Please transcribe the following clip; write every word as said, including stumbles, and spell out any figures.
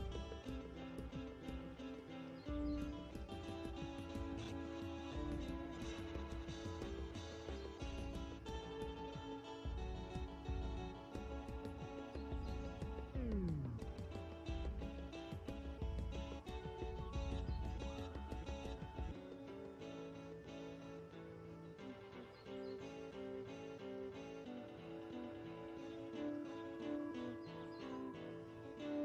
(no speech)